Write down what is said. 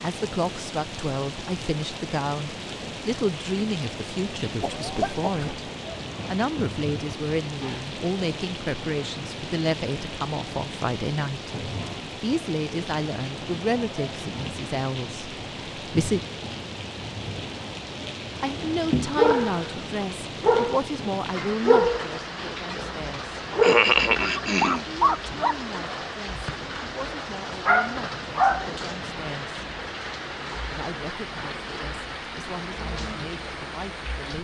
As the clock struck 12, I finished the gown, little dreaming of the future which was before it. A number of ladies were in the room, all making preparations for the levee to come off on Friday night. These ladies, I learned, were relatives of Mrs. L's. I have no time now to dress, and what is more, I will not dress and go downstairs. I have no time now to dress, and what is more, I will not dress and go downstairs. But I recognized the dress as one that I had made for the wife of the lady.